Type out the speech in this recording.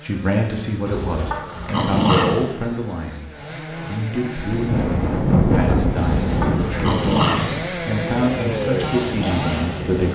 She ran to see what it was, and found her old friend the lion, wounded through and through, fast dying under a tree, and found him such good eating things that they